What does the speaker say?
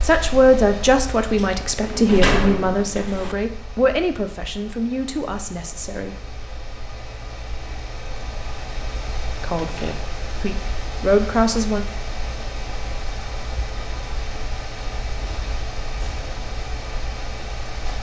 "Such words are just what we might expect to hear from you, mother," said Mowbray, "were any profession from you to us necessary." Called road crosses one.